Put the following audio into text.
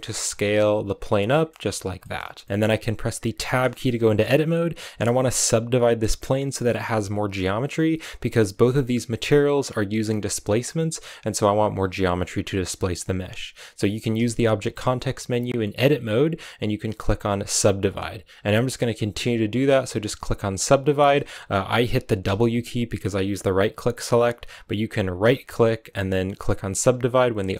to scale the plane up just like that. And then I can press the tab key to go into edit mode, and I want to subdivide this plane so that it has more geometry, because both of these materials are using displacements, and so I want more geometry to displace the mesh. So you can use the object context menu in edit mode, and you can click on subdivide. And I'm just going to continue to do that, so just click on subdivide. I hit the W key because I use the right click select, but you can right click and then click on subdivide when the